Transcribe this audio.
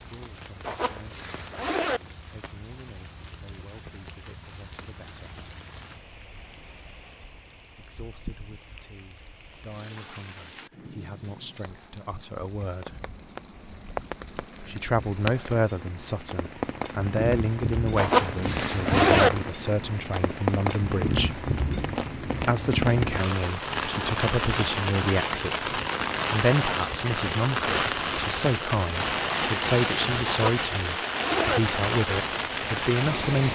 Exhausted with fatigue, dying of hunger, he had not strength to utter a word. She travelled no further than Sutton, and there lingered in the waiting room till they arrived with a certain train from London Bridge. As the train came in, she took up a position near the exit, and then perhaps Mrs. Mumford, she's so kind, would say that she was sorry too. The heat out with it would be enough to maintain